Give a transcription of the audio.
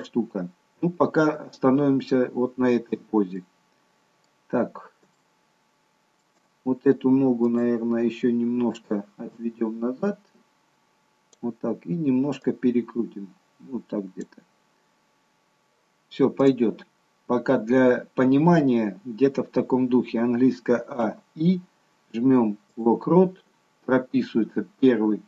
штука. Ну, пока остановимся вот на этой позе. Так. Вот эту ногу, наверное, еще немножко отведем назад. Вот так. И немножко перекрутим. Вот так где-то. Все, пойдет. Пока для понимания, где-то в таком духе. Английское А, И. Жмем локрот. Прописывается первый